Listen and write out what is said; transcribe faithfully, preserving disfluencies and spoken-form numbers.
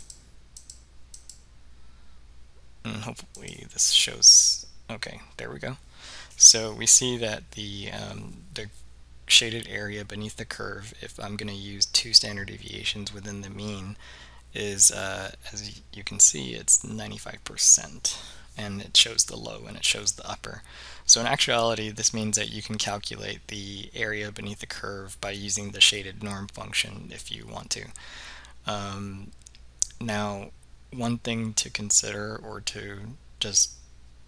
And hopefully this shows, okay, there we go. So we see that the, um, the shaded area beneath the curve, if I'm going to use two standard deviations within the mean, is, uh, as you can see, it's ninety-five percent. And it shows the low and it shows the upper. So in actuality, this means that you can calculate the area beneath the curve by using the shaded norm function if you want to. Um, now, one thing to consider, or to just